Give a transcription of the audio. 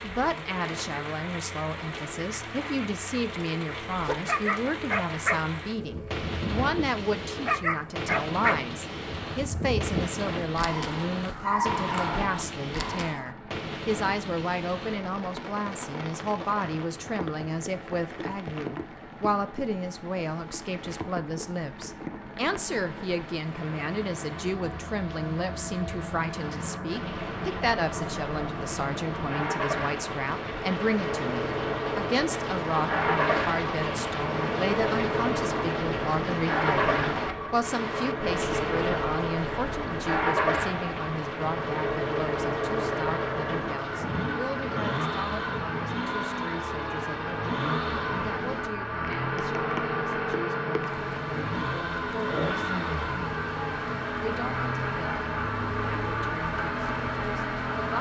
But, added Chauvelin with slow emphasis, if you deceived me in your promise, you were to have a sound beating, one that would teach you not to tell lies." His face in the silvery light of the moon looked positively ghastly with terror. His eyes were wide open and almost glassy, and his whole body was trembling as if with ague, while a piteous wail escaped his bloodless lips. "Answer!" he again commanded, as the Jew with trembling lips seemed too frightened to speak. "Pick that up," said Chauvelin to the sergeant, pointing to this white scrap, "and bring it to me." Against a rock upon a hard bed of stone lay the unconscious figure of Marguerite Urbain, while some few paces further on the unfortunate Jew was receiving on his broad back the blows of two stout leather belts, wielded by the stolid arms of two sturdy soldiers of Urbain, and the whole geographic atmosphere as the Jew's words began was like a horrible scene of pain. "We don't want to kill him," Lambert turned to the soldiers. "The